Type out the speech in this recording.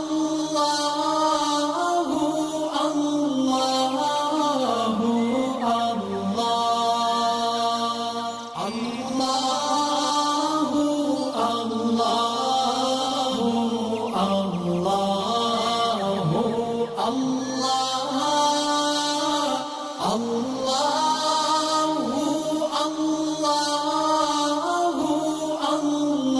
(no speech)